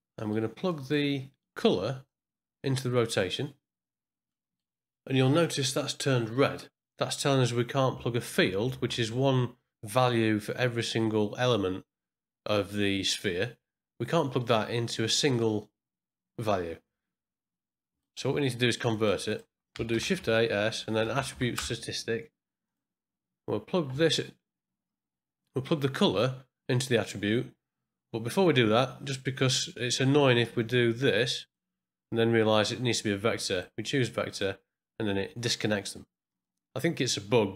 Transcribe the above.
and we're going to plug the colour into the rotation, and you'll notice that's turned red. That's telling us we can't plug a field, which is one value for every single element of the sphere. We can't plug that into a single value. So what we need to do is convert it. We'll do Shift A, S, and then attribute statistic. We'll plug the colour into the attribute. But before we do that, just because it's annoying if we do this and then realise it needs to be a vector, we choose vector and then it disconnects them. I think it's a bug